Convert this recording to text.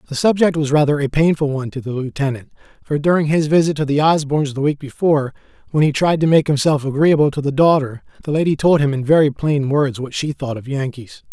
The subject was rather a painful one to the lieutenant, for during his visit to the Osborns the week before, when he tried to make himself agreeable to the daughter, the lady told him in very plain words what she thought of Yankees.